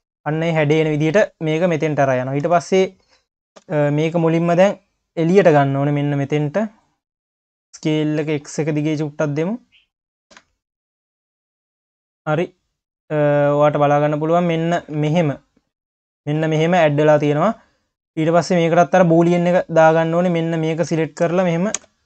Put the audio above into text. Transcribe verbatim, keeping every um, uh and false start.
අන්න ඒ හැඩේ එන විදිහට මේක මෙතෙන්ට අරන් යනවා. ඊට පස්සේ මේක මුලින්ම දැන් එළියට ගන්න ඕනේ. මෙන්න මෙතෙන්ට ස්කේල් එක x එක දිගේ චුට්ටක් දෙමු. හරි. ඔයාට බලා ගන්න පුළුවන් මෙන්න මෙහෙම මෙන්න මෙහෙම ඇඩ් වෙලා තියෙනවා. ඊට පස්සේ මේකටත් අර බූලියන් එක දා ගන්න ඕනේ. මෙන්න මේක සිලෙක්ට් කරලා මෙහෙම